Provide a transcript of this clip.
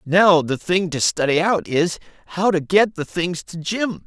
Now the thing to study out is how to get the things to Jim.